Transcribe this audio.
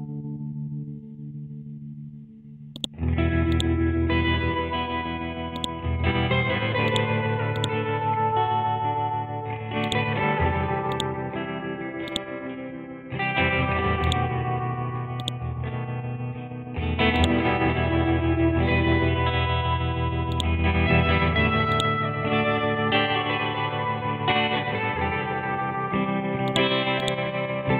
(no speech)